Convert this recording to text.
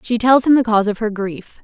She tells him the cause of her grief.